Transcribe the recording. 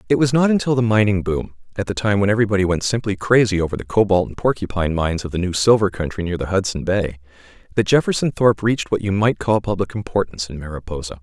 It was not until the mining boom, at the time when everybody went simply crazy over the cobalt and porcupine mines of the new silver country near the Hudson Bay, that Jefferson Thorpe reached what you might call public importance in Mariposa.